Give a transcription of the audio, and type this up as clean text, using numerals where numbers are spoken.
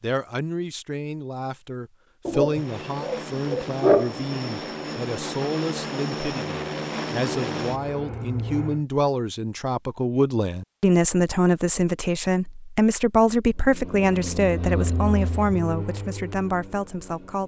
their unrestrained laughter filling the hot fern-clad ravine at a soulless limpidity, as of wild, inhuman dwellers in tropical woodland. In the tone of this invitation, and Mr. Balderby perfectly understood that it was only a formula which Mr. Dunbar felt himself called